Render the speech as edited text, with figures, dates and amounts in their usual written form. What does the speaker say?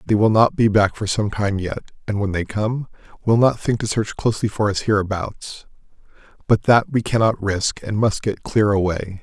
They will not be back for some time yet, and when they come, we'll not think to search closely for us hereabouts. But that we cannot risk, and must get clear away.